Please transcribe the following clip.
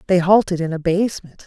They halted in a basement.